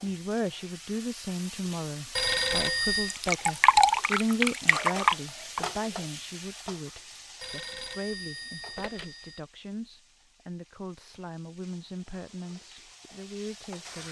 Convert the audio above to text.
Need were she would do the same tomorrow, by a crippled beggar, willingly and gladly, but by him she would do it, just as bravely, in spite of his deductions, and the cold slime of women's impertinence, the weary taste of it.